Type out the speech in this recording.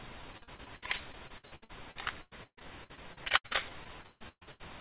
(no speech)